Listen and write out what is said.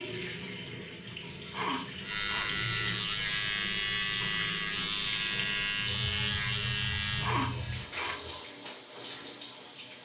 (no speech)